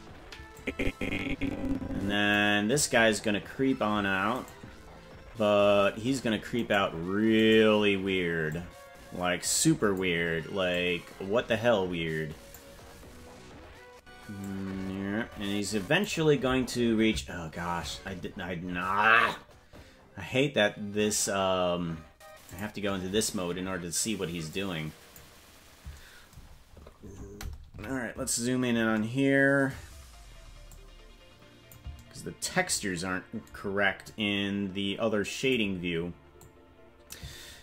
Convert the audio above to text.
And then this guy's gonna creep on out. But he's gonna creep out really weird. Like, super weird. Like, what the hell weird. And he's eventually going to reach... Oh gosh, I hate that this, I have to go into this mode in order to see what he's doing. Alright, let's zoom in on here. Because the textures aren't correct in the other shading view.